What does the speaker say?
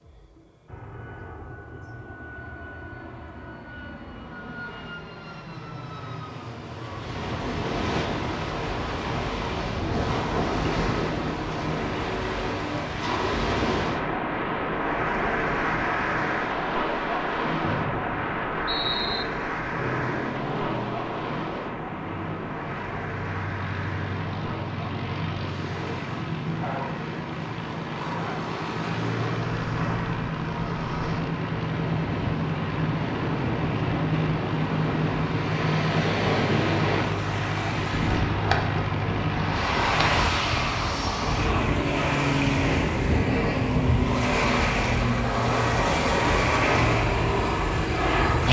(no speech)